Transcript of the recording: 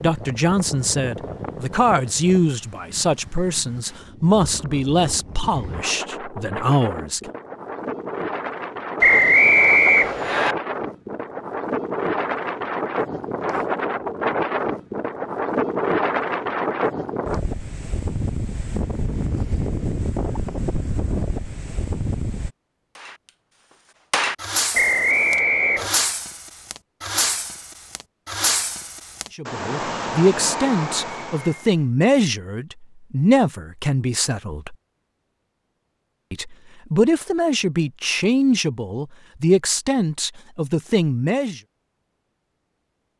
Dr. Johnson said, "The cards used by such persons must be less polished than ours." The extent of the thing measured never can be settled. But if the measure be changeable, the extent of the thing measured